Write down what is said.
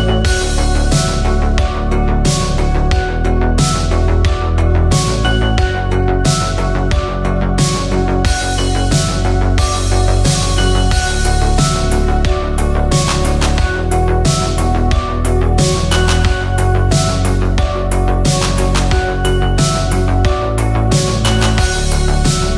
(no speech)